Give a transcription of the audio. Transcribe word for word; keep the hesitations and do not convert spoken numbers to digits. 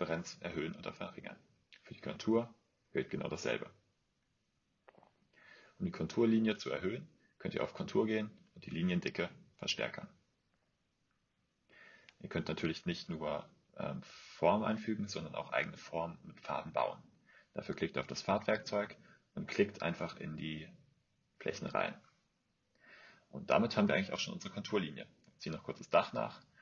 Differenz erhöhen oder verringern. Für die Kontur gilt genau dasselbe. Um die Konturlinie zu erhöhen, könnt ihr auf Kontur gehen und die Liniendicke verstärken. Ihr könnt natürlich nicht nur ähm, Form einfügen, sondern auch eigene Formen mit Farben bauen. Dafür klickt ihr auf das Farbwerkzeug und klickt einfach in die Flächen rein. Und damit haben wir eigentlich auch schon unsere Konturlinie. Wir ziehen noch kurz das Dach nach